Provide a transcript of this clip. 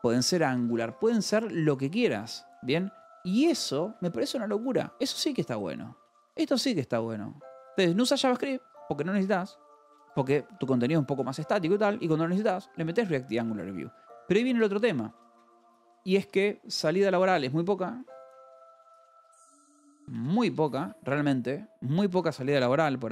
pueden ser Angular, pueden ser lo que quieras, ¿bien? Y eso me parece una locura. Eso sí que está bueno. Esto sí que está bueno. Entonces, no usas JavaScript porque no necesitas, porque tu contenido es un poco más estático y tal, y cuando lo necesitas, le metes React y Angular Review. Pero ahí viene el otro tema. Y es que salida laboral es muy poca. Muy poca, realmente. Muy poca salida laboral por